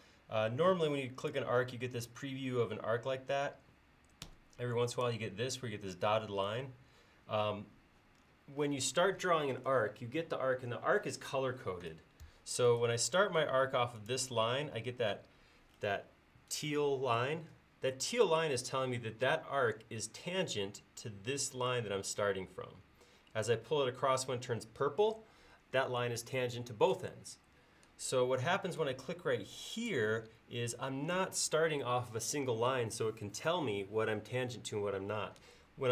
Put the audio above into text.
Normally when you click an arc, you get this preview of an arc like that. Every once in a while you get this, where you get this dotted line. When you start drawing an arc, you get the arc, and the arc is color-coded. So when I start my arc off of this line, I get that teal line. That teal line is telling me that that arc is tangent to this line that I'm starting from. As I pull it across when it turns purple, that line is tangent to both ends. So what happens when I click right here is I'm not starting off of a single line, so it can tell me what I'm tangent to and what I'm not.